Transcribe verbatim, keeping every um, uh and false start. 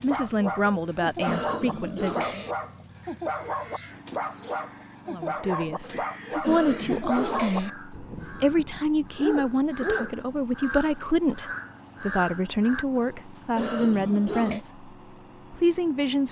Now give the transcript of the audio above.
Missus Lynde grumbled about Anne's frequent visiting. Ella was dubious. I wanted to all summer. Every time you came, I wanted to talk it over with you, but I couldn't. The thought of returning to work, classes, and Redmond friends. Pleasing visions